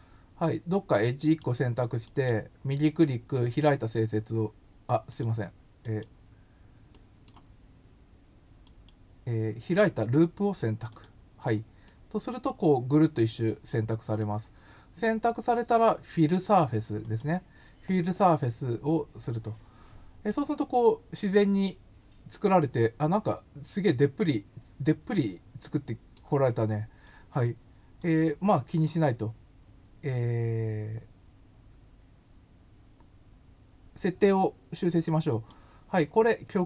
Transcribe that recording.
はい、どっかエッジ1個選択して右クリック、開いた整節をすいません、開いたループを選択。はい、とするとこうぐるっと一周選択されます。選択されたらフィルサーフェスですね。フィルサーフェスをすると、そうするとこう自然に作られて、なんかすげえでっぷり作ってこられたね。はい、まあ気にしないと。設定を修正しましょう。はい、これ